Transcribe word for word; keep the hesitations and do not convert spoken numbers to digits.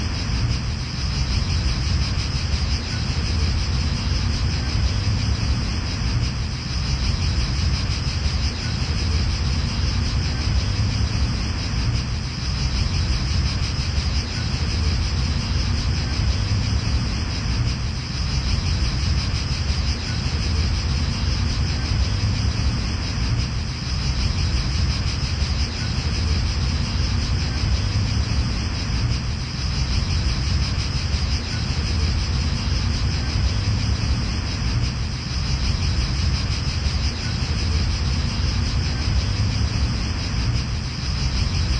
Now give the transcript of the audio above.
(no speech)